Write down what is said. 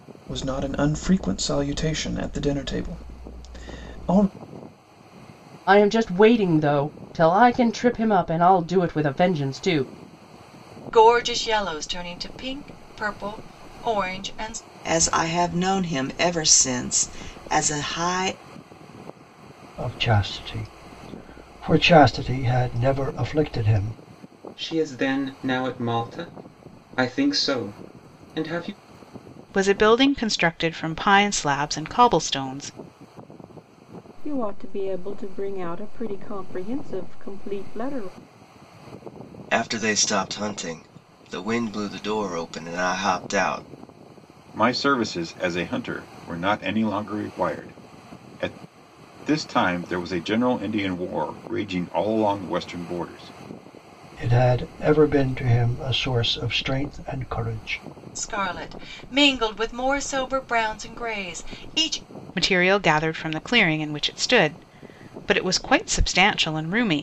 was not an unfrequent salutation at the dinner table. "All right. I am just waiting, though, till I can trip him up, and I'll do it with a vengeance, too." Gorgeous yellows turning to pink, purple, orange, and as I have known him ever since, as a high of chastity, for chastity had never afflicted him. She is then now at Malta? I think so. And have you... was a building constructed from pine slabs and cobblestones. You ought to be able to bring out a pretty comprehensive, complete letter. After they stopped hunting, the wind blew the door open and I hopped out. My services as a hunter were not any longer required. At this time there was a general Indian war raging all along the western borders. It had ever been to him a source of strength and courage. Scarlet, mingled with more sober browns and grays, each material gathered from the clearing in which it stood, but it was quite substantial and roomy.